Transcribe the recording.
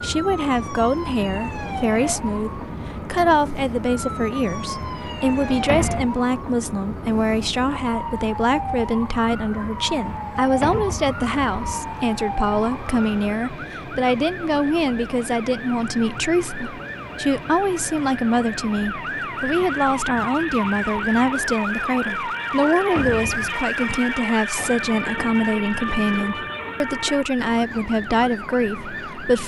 She would have golden hair, very smooth, cut off at the base of her ears, and would be dressed in black muslin and wear a straw hat with a black ribbon tied under her chin. "I was almost at the house," answered Paula, coming nearer, "but I didn't go in because I didn't want to meet Teresa. She always seemed like a mother to me, for we had lost our own dear mother when I was still in the cradle." No wonder Louis was quite content to have such an accommodating companion. For the children I would have died of grief, but